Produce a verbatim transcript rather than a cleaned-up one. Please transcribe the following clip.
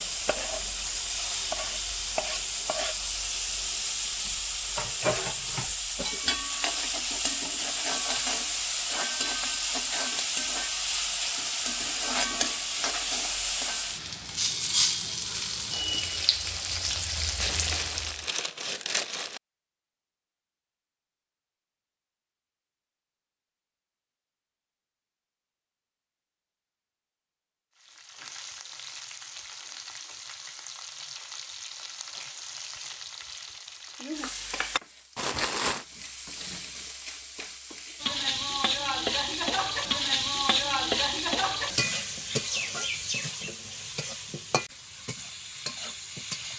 (no speech)